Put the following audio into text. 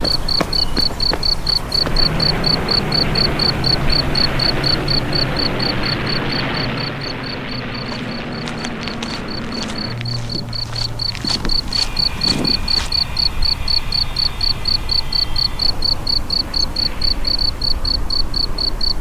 (no speech)